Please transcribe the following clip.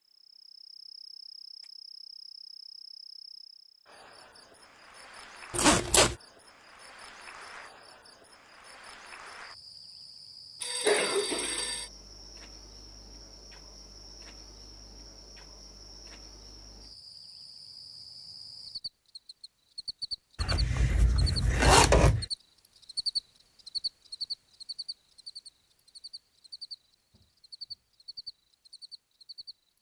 (no speech)